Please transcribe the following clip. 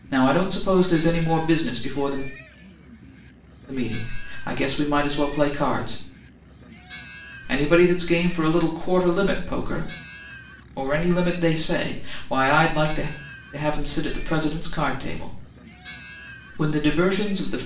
Now, I don't suppose there's any more business before the meeting. I guess we might as well play cards. Anybody that's game for a little quarter limit poker, or any limit they say, why, I'd like to have him sit at the president's card table. When the diversions of the